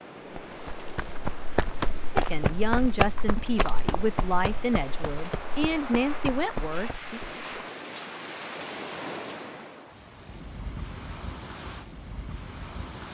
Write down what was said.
Second, young Justin Peabody with Life in Edgewood, and Nancy Wentworth